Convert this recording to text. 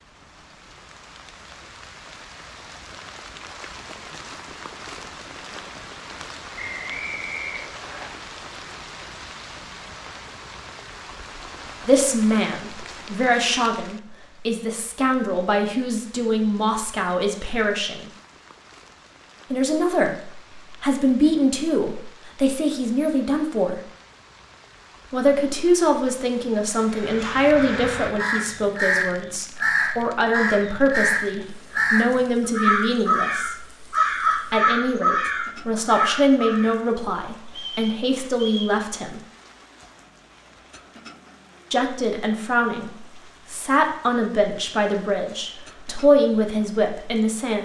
This man, Vereshchagin, is the scoundrel by whose doing Moscow is perishing. And there's another. Has been beaten too. They say he's nearly done for. Whether Kutuzov was thinking of something entirely different when he spoke those words, or uttered them purposely, knowing them to be meaningless. At any rate, Rostopchinin made no reply, and hastily left him. Dejected and frowning, sat on a bench by the bridge, toying with his whip in the sand.